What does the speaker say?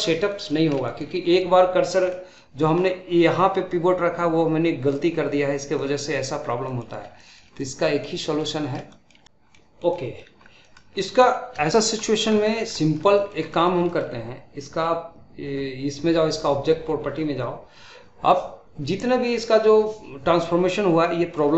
Setups नहीं होगा, क्योंकि एक बार कर्सर जो हमने यहाँ पे पिवोट रखा वो मैंने गलती कर दिया है, इसके वजह से ऐसा प्रॉब्लम होता है। तो इसका एक ही सॉल्यूशन है। ओके, इसका ऐसा सिचुएशन में सिंपल एक काम हम करते हैं, इसका इसमें जाओ, इसका ऑब्जेक्ट प्रॉपर्टी में जाओ, अब जितने भी इसका जो ट्रांसफॉर्मेशन हुआ ये प्रॉब्लम